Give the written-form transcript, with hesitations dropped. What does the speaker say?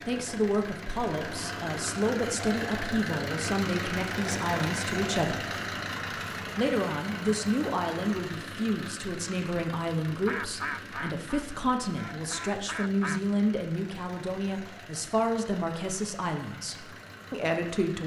Thanks to the work of polyps, slow but steady upheaval will someday connect these islands to each other. Later on, this new island will be fused to its neighboring island groups, and a fifth continent will stretch from New Zealand and New Caledonia as far as the Marquesas Islands. The attitude